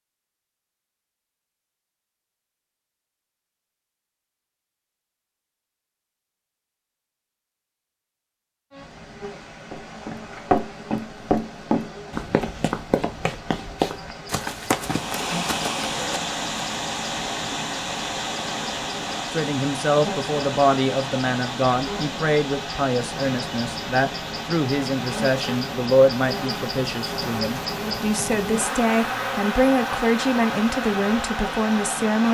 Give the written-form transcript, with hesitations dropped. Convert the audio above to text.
Prostrating himself before the body of the man of God, he prayed with pious earnestness that, through his intercession, the Lord might be propitious to him. Do so this day, and bring a clergyman into the room to perform the ceremony